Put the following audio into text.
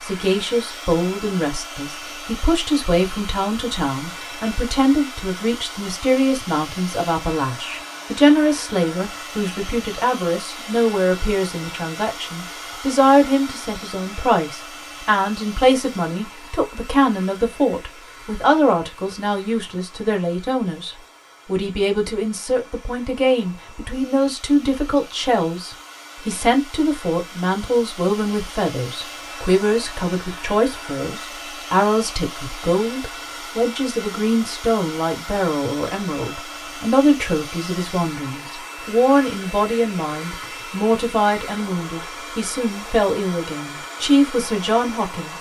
Sagacious, bold, and restless, he pushed his way from town to town, and pretended to have reached the mysterious mountains of Appalach. The generous slaver, whose reputed avarice nowhere appears in the transaction, desired him to set his own price, and, in place of money, took the cannon of the fort, with other articles now useless to their late owners. Would he be able to insert the point again between those two difficult shells? He sent to the fort mantles woven with feathers, quivers covered with choice furs, arrows tipped with gold, wedges of a green stone like beryl or emerald, and other trophies of his wanderings. Worn in body and mind, mortified and wounded, he soon fell ill again. Chief was Sir John Hawkins,